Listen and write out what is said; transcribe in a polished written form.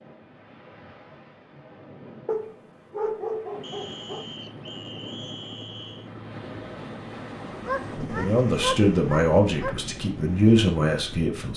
I understood that my object was to keep the news on my escape from